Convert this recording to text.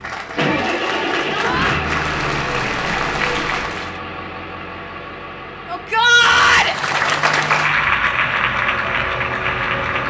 Oh, God!